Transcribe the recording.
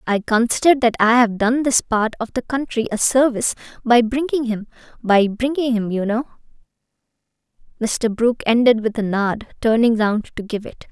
I consider that I have done this part of the country a service by bringing him, you know. Mr. Brooke ended with a nod, turning round to give it.